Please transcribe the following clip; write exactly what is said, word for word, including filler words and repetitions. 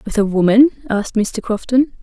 "With a woman?" asked Mister Crofton.